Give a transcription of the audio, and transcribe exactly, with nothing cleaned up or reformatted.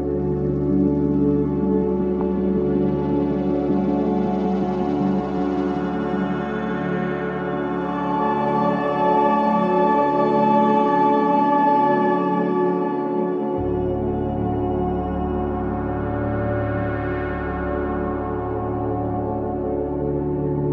(no speech)